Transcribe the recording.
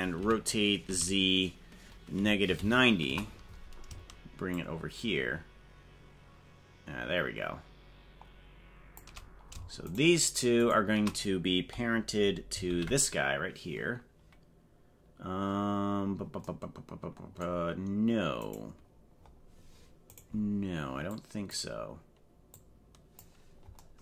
and rotate the Z -90. Bring it over here. There we go. So these two are going to be parented to this guy right here. No. No, I don't think so.